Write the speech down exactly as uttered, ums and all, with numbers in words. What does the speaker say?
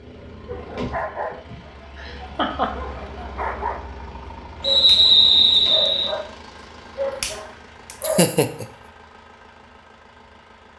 Hehehe